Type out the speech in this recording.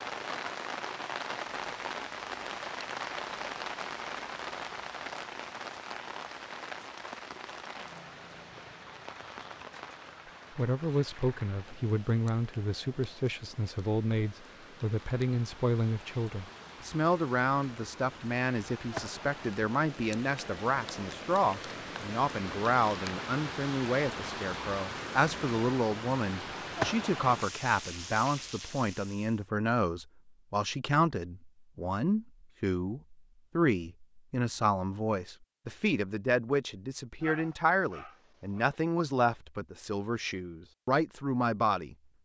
Whatever was spoken of he would bring round to the superstitiousness of old maids or the petting and spoiling of children. He smelled around the stuffed man as if he suspected there might be a nest of rats in the straw, and he often growled in an unfriendly way at the scarecrow. As for the little old woman, she took off her cap and balanced the point on the end of her nose, while she counted 1, 2, 3 in a solemn voice. The feet of the dead witch had disappeared entirely, and nothing was left but the silver shoes. Right through my body,